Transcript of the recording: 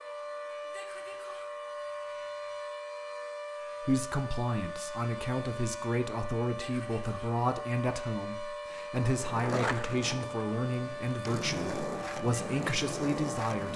whose compliance, on account of his great authority both abroad and at home, and his high reputation for learning and virtue, was anxiously desired